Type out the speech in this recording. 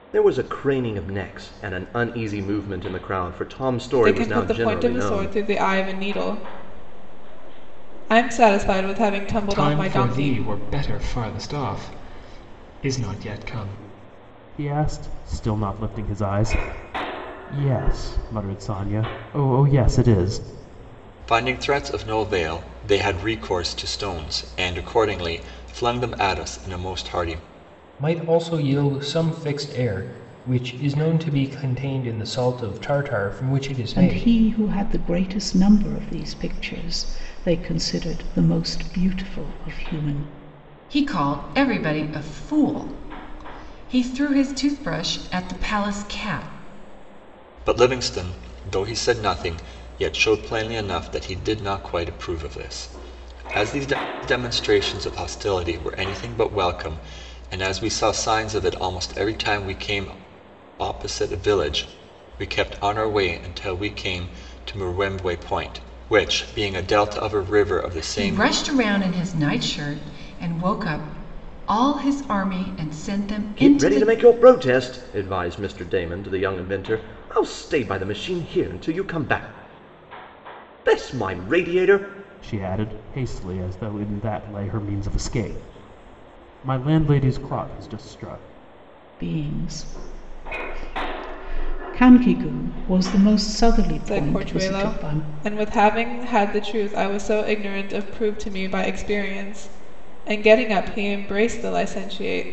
There was a craning of necks and an uneasy movement in the crowd, for Tom's story was now generally known. They can put the point of a sword through the eye of a needle. I am satisfied with having tumbled off my donkey. Time for thee were better farthest off. Is not yet come. He asked, still not lifting his eyes. Yes, muttered Sanya. Oh, yes, it is. Finding threats of no avail, they had recourse to stones, and accordingly flung them at us in a most hearty manner. Might also yield some fixed air, which is known to be contained in the salt of tartar from which it is made. And he who had the greatest number of these pictures they considered the most beautiful of human. He called everybody a fool. He threw his toothbrush at the palace cat. But Livingstone, though he said nothing, yet showed plainly enough that he did not quite approve of this. As these demonstrations of hostility were anything but welcome, and as we saw signs of it almost every time we came opposite a village, we kept on our way until we came to Murwembwe Point, which, being a delta of a river of the same... He rushed around in his nightshirt and woke up all his army and sent them into Get ready to make your protest, advised Mr. Damon to the young inventor. I'll stay by the machine here until you come back. That's my radiator, she added, hastily, as though in that lay her means of escape. My landlady's clock has just struck. Beings. Kankigu was the most southerly point visited by me. And with having had the truth I was so ignorant of proved to me by experience. And getting up he embraced the licentiate.